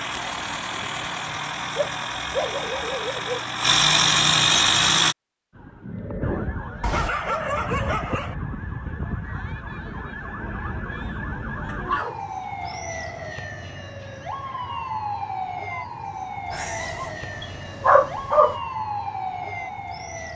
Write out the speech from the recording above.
(no speech)